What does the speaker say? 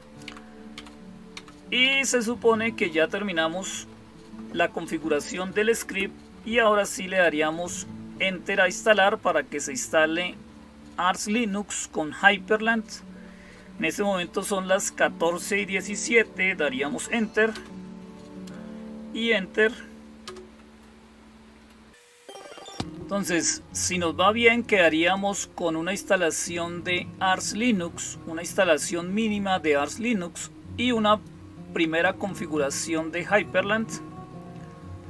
Y se supone que ya terminamos la configuración del script y ahora sí le daríamos Enter a instalar para que se instale Arch Linux con Hyprland. En este momento son las 14:17, daríamos Enter y Enter. Entonces, si nos va bien, quedaríamos con una instalación de Arch Linux, una instalación mínima de Arch Linux y una primera configuración de Hyprland.